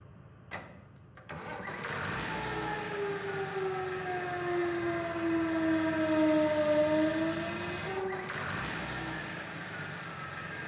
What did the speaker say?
(no speech)